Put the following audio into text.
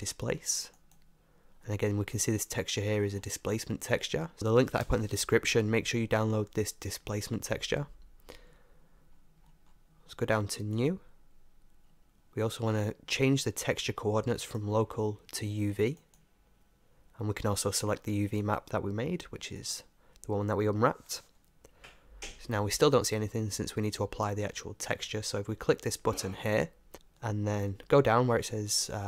displace. And again, we can see this texture here is a displacement texture. So the link that I put in the description, make sure you download this displacement texture. Let's go down to new. We also want to change the texture coordinates from local to UV. And we can also select the UV map that we made, which is the one that we unwrapped. So now we still don't see anything since we need to apply the actual texture. So if we click this button here and then go down where it says